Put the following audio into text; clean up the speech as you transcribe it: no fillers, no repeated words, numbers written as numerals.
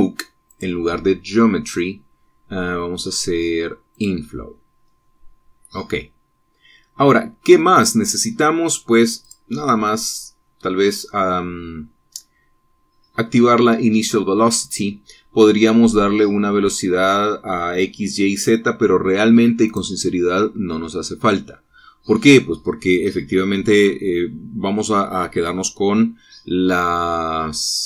en lugar de geometry, vamos a hacer inflow. Ok. Ahora, ¿qué más necesitamos? Pues nada más, tal vez activar la initial velocity. Podríamos darle una velocidad a X, Y, Z, pero realmente y con sinceridad no nos hace falta. ¿Por qué? Pues porque efectivamente vamos a quedarnos con las